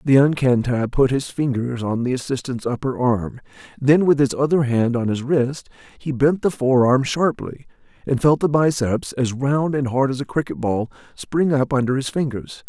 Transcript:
The Uncantab put his fingers on the assistant's upper arm. Then, with his other hand on his wrist, he bent the forearm sharply and felt the biceps, as round and hard as a cricket ball, spring up under his fingers.